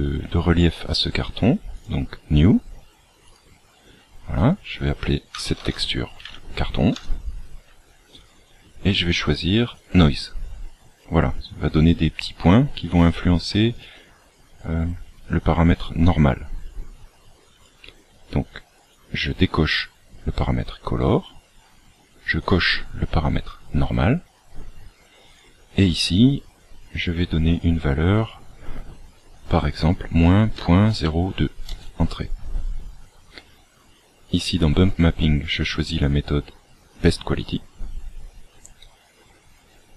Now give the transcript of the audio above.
de relief à ce carton, donc new. Voilà, je vais appeler cette texture carton. Et je vais choisir noise. Voilà, ça va donner des petits points qui vont influencer le paramètre normal. Donc, je décoche le paramètre color, je coche le paramètre normal, et ici, je vais donner une valeur, par exemple, -.02, entrée. Ici, dans Bump Mapping, je choisis la méthode Best Quality.